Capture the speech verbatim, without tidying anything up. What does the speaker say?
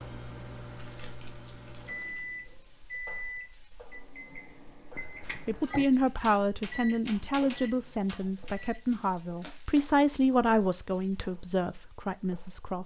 It would be in her power to send an intelligible sentence by Captain Harville. "Precisely what I was going to observe," cried Mrs Croft.